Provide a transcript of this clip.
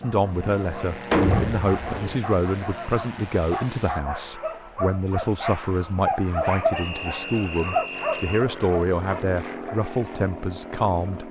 on with her letter in the hope that Mrs. Rowland would presently go into the house when the little sufferers might be invited into the schoolroom to hear a story or have their ruffled tempers calmed